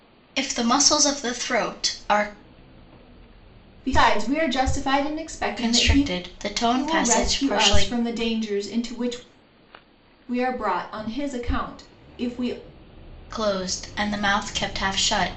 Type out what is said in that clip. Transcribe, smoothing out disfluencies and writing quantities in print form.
if the muscles of the throat are... Besides, we are justified in expecting constricted, the tone passage partially from the dangers into which we are brought on his account, if we closed and the mouth kept half shut.